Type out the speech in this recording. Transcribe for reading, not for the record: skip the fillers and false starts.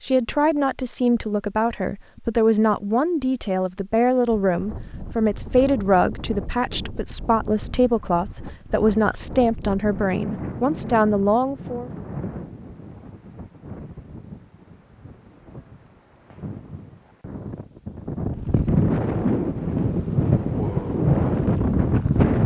She had tried not to seem to look about her, but there was not one detail of the bare little room, from its faded rug to the patched but spotless tablecloth, that was not stamped on her brain. Once down the long